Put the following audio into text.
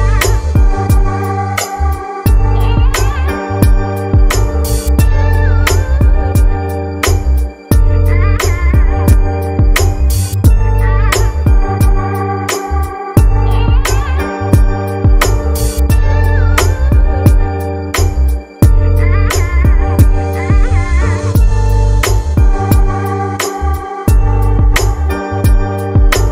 (no speech)